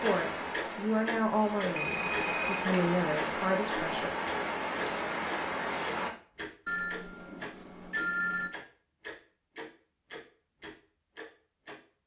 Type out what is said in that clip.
Fort, you are now all my own. Pretending never the slightest pressure.